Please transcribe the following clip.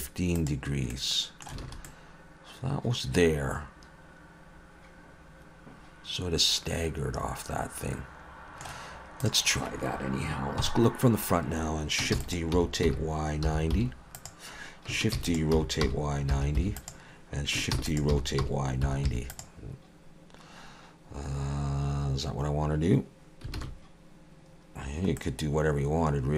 15 degrees. So that was there. Sort of staggered off that thing. Let's try that anyhow. Let's look from the front now and Shift D, rotate Y 90. Shift D, rotate Y 90. And Shift D, rotate Y 90. Is that what I want to do? You could do whatever you wanted, really.